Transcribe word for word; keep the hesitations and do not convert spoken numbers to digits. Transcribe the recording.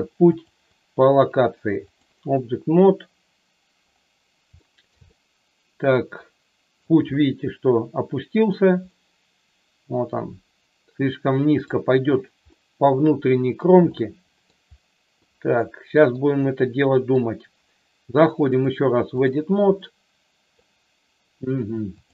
путь по локации. Object Mode. Так, путь, видите, что опустился. Вот он. Слишком низко пойдет по внутренней кромке. Так, сейчас будем это дело думать. Заходим еще раз в Edit Mode. Угу.